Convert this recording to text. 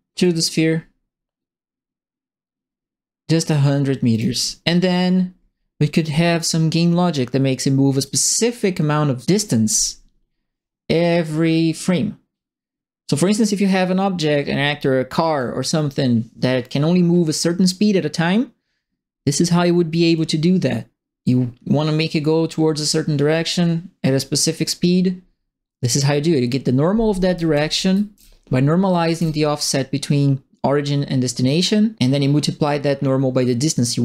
to the sphere. Just 100 meters. And then we could have some game logic that makes it move a specific amount of distance every frame. So for instance, if you have an object, an actor, a car, or something that can only move a certain speed at a time, this is how you would be able to do that. You want to make it go towards a certain direction at a specific speed. This is how you do it. You get the normal of that direction by normalizing the offset between origin and destination, and then you multiply that normal by the distance you